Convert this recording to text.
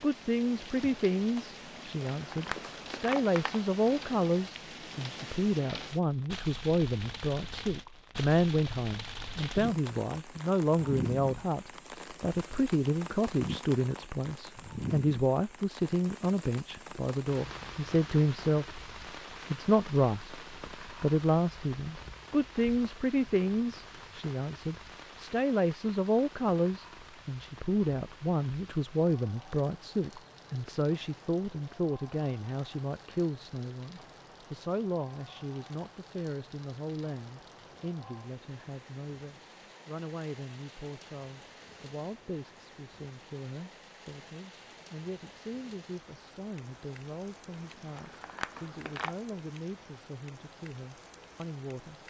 "Good things, pretty things," she answered. "Stay laces of all colors." And she pulled out one which was woven of bright silk. The man went home, and found his wife no longer in the old hut, but a pretty little cottage stood in its place, and his wife was sitting on a bench by the door. He said to himself, "It's not right," but at last he went. "Good things, pretty things," she answered. "Stay laces of all colors." And she pulled out one which was woven of bright silk. And so she thought and thought again how she might kill Snow White, for so long as she was not the fairest in the whole land, envy let her have no rest. "Run away then, you poor child, the wild beasts will soon kill her," thought he, and yet it seemed as if a stone had been rolled from his heart, since it was no longer needful for him to kill her. Running water